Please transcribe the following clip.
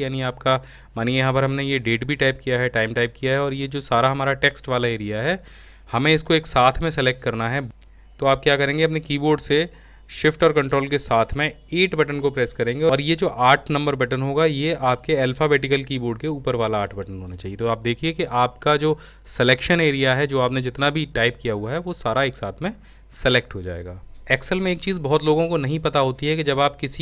यानी आपका मानिए यहाँ पर हमने ये डेट भी टाइप किया है, टाइम टाइप किया है, और ये जो सारा हमारा टेक्स्ट वाला एरिया है हमें इसको एक साथ में सेलेक्ट करना है। तो आप क्या करेंगे, अपने कीबोर्ड से शिफ्ट और कंट्रोल के साथ में 8 बटन को प्रेस करेंगे और ये जो 8 नंबर बटन होगा ये आपके अल्फ़ाबेटिकल कीबोर्ड के ऊपर वाला 8 बटन होना चाहिए। तो आप देखिए कि आपका जो सिलेक्शन एरिया है, जो आपने जितना भी टाइप किया हुआ है, वो सारा एक साथ में सेलेक्ट हो जाएगा। एक्सेल में एक चीज़ बहुत लोगों को नहीं पता होती है कि जब आप किसी